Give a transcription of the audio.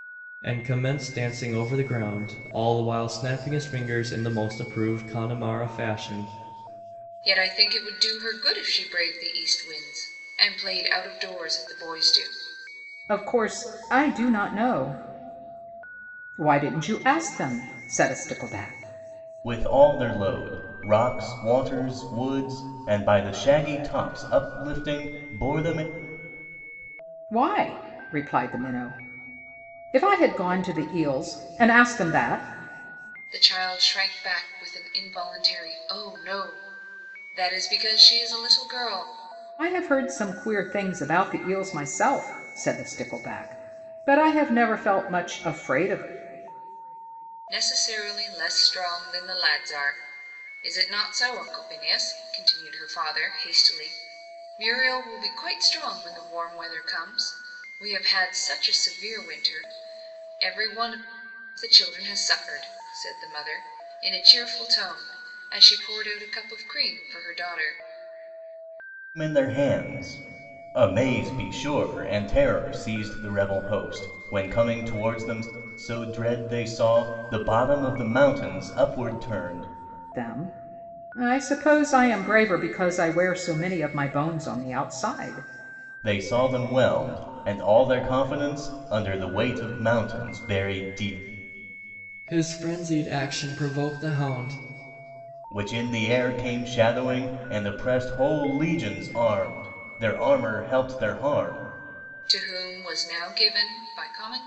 and commenced dancing over the ground, all the while snapping his fingers in the most approved Connemara fashion. "Yet I think it would do her good if she braved the east winds, and played out of doors as the boys do." "Of course, I do not know." "Why didn't you ask them?" said a stickleback. "With all their load, rocks, waters, woods, and by the shaggy tops uplifting, bore them in." "Why?" replied the minnow. "If I had gone to the eels and asked them that." The child shrank back with an involuntary "Oh, no! That is because she is a little girl." "I have heard some queer things about the eels myself," said the stickleback, "but I have never felt much afraid of them." "Necessarily less strong than the lads are. Is it not so, Uncle Phineas?" continued her father, hastily. "Muriel will be quite strong when the warm weather comes. We have had such a severe winter. Every one of the children has suffered," said the mother, in a cheerful tone, as she poured out a cup of cream for her daughter. "In their hands." Amaze, be sure, and terror seized the rebel host, when coming towards them, so dread they saw the bottom of the mountains upward turned. "Them? I suppose I am braver because I wear so many of my bones on the outside." They saw them whelmed, and all their confidence under the weight of mountains buried deep. His frenzied action provoked the hound, which in the air came shadowing, and oppressed whole legions armed. Their armor helped their harm, to whom was now given, by common